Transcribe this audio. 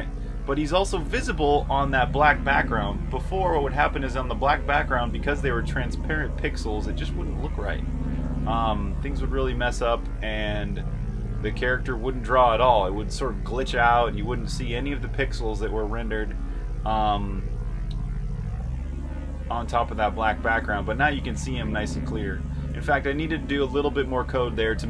but he's also visible on that black background. Before, what would happen is on the black background, because they were transparent pixels, it just wouldn't look right. Things would really mess up, and the character wouldn't draw at all. It would sort of glitch out, and you wouldn't see any of the pixels that were rendered on top of that black background. But now you can see him nice and clear. In fact, I needed to do a little bit more code there to